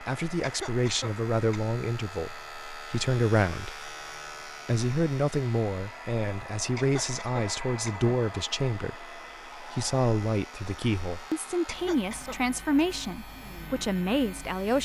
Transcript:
After the expiration of a rather long interval, he turned around. As he heard nothing more, and as he raised his eyes towards the door of his chamber, he saw a light through the keyhole. Instantaneous transformation, which amazed Alyosha.